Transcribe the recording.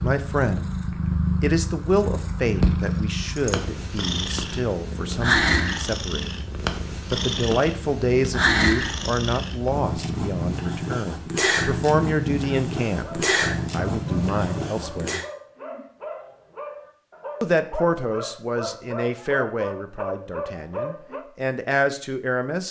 My friend, it is the will of fate that we should be still for some time separated, but the delightful days of youth are not lost beyond return. Perform your duty in camp. I will do mine elsewhere. That Porthos was in a fair way, replied D'Artagnan, and as to Aramis,